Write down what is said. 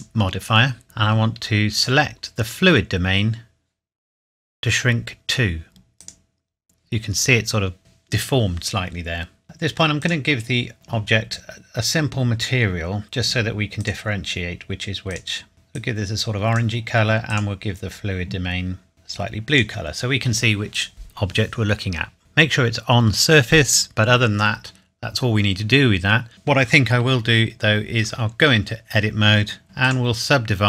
modifier, and I want to select the fluid domain to shrink 2. You can see it sort of deformed slightly there. At this point I'm going to give the object a simple material just so that we can differentiate which is which. We'll give this a sort of orangey colour, and we'll give the fluid domain a slightly blue colour so we can see which object we're looking at. Make sure it's on surface, but other than that, that's all we need to do with that. What I think I will do though is I'll go into edit mode and we'll subdivide